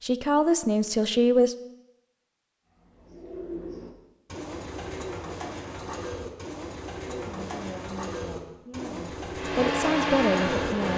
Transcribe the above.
She called the snooze till she was... But it sounds better with a piano.